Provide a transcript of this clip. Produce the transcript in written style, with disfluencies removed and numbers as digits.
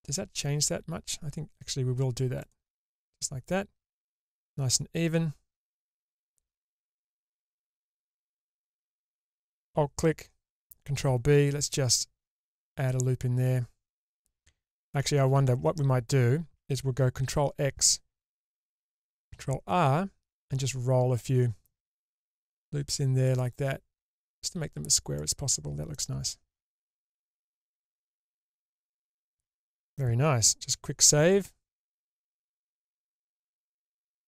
Does that change that much? I think actually we will do that. Just like that. Nice and even. Alt click, Control B. Let's just add a loop in there. Actually, I wonder what we might do is we'll go Control X, Control R, and just roll a few loops in there like that, just to make them as square as possible. That looks nice. Very nice. Just quick save.